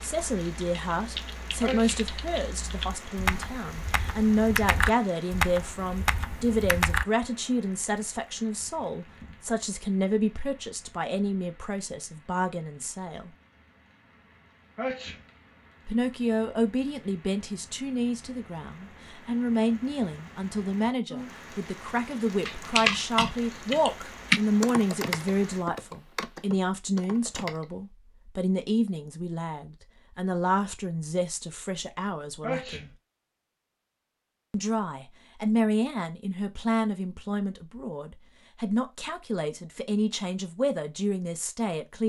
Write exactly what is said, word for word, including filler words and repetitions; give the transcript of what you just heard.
Cecily, dear heart, sent most of hers to the hospital in town, and no doubt gathered in therefrom dividends of gratitude and satisfaction of soul, such as can never be purchased by any mere process of bargain and sale. What? Pinocchio obediently bent his two knees to the ground, and remained kneeling until the manager, with the crack of the whip, cried sharply, "Walk!" In the mornings it was very delightful, in the afternoons tolerable, but in the evenings we lagged, and the laughter and zest of fresher hours were lacking. Dry, and Marianne, in her plan of employment abroad, had not calculated for any change of weather during their stay at Cleveland.